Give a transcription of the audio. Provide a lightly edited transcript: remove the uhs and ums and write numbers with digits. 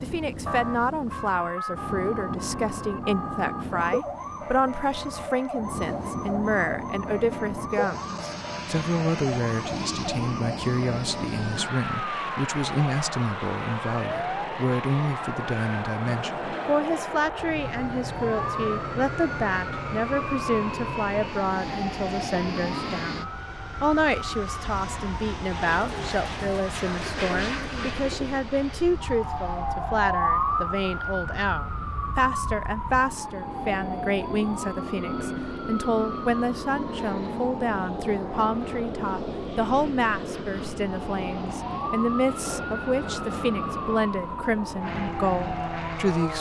The phoenix fed not on flowers or fruit or disgusting insect fry, but on precious frankincense and myrrh and odoriferous gums. Several other rarities detained my curiosity in this ring, which was inestimable in value, were it only for the diamond I mentioned. For his flattery and his cruelty, let the bat never presume to fly abroad until the sun goes down. All night she was tossed and beaten about, shelterless in the storm, because she had been too truthful to flatter the vain old owl. Faster and faster fanned the great wings of the phoenix, until when the sun shone full down through the palm tree top, the whole mass burst into flames, in the midst of which the phoenix blended crimson and gold. To the